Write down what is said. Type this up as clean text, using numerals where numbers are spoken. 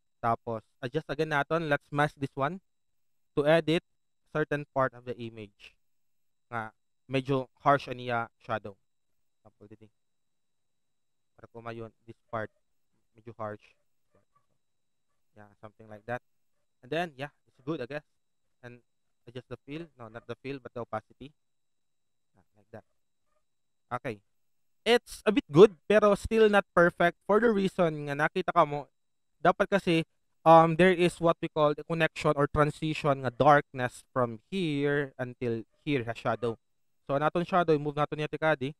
Tapos, adjust again natin. Let's mask this one to edit certain part of the image. Nga, medyo harsh niya shadow. Example, dito. Para kumayon, this part, medyo harsh. Yeah, something like that. And then, yeah, it's good, I guess. And adjust the fill. No, not the fill, but the opacity. Like that. Okay. It's a bit good, pero still not perfect for the reason nga nakita ka mo, dapat kasi there is what we call the connection or transition nga darkness from here until here ha shadow. So naton shadow, move naton niya tikadi.